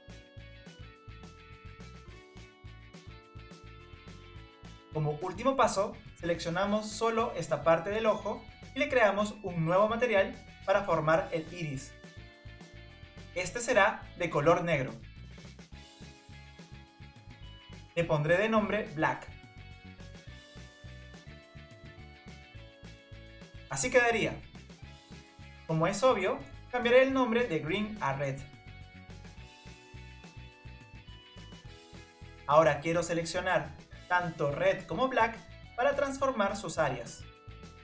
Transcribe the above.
Como último paso, seleccionamos solo esta parte del ojo y le creamos un nuevo material para formar el iris. Este será de color negro. Le pondré de nombre Black. Así quedaría. Como es obvio, cambiaré el nombre de Green a Red. Ahora quiero seleccionar tanto Red como Black para transformar sus áreas.